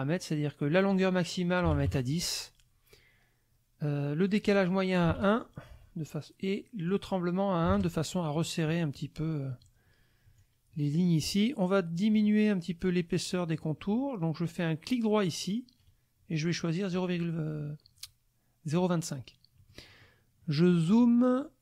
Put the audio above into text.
à mettre, c'est-à-dire que la longueur maximale, on va mettre à 10. Le décalage moyen à 1, et le tremblement à 1, de façon à resserrer un petit peu les lignes ici. On va diminuer un petit peu l'épaisseur des contours, donc je fais un clic droit ici, et je vais choisir 0,25. Je zoome